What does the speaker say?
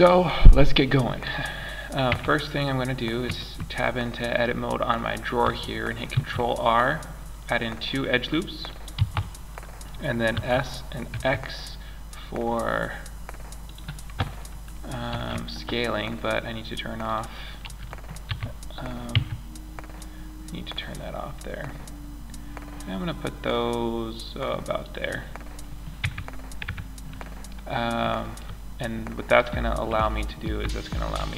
So let's get going. First thing I'm going to do is tab into edit mode on my drawer here and hit Control R, add in 2 edge loops, and then S and X for scaling, but I need to turn off. Need to turn that off there. And I'm going to put those about there. And what that's going to allow me to do is that's going to allow me